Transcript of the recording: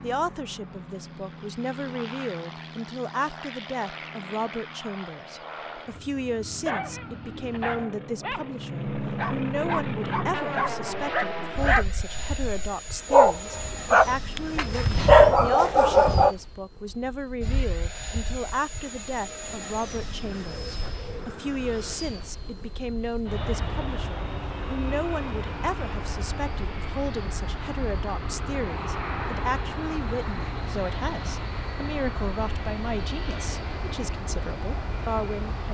The authorship of this book was never revealed until after the death of Robert Chambers. A few years since, it became known that this publisher, whom no one would ever have suspected of holding such heterodox theories, had actually written. The authorship of this book was never revealed until after the death of Robert Chambers. A few years since, it became known that this publisher, whom no one would ever have suspected of holding such heterodox theories, had actually written. So it has. A miracle wrought by my genius, which is considerable. Darwin